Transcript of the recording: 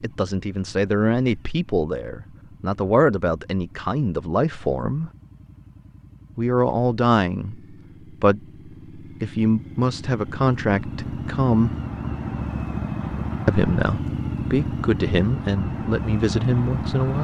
It doesn't even say there are any people there. Not a word about any kind of life form. We are all dying. But if you must have a contract to come... Have him now. Be good to him and let me visit him once in a while.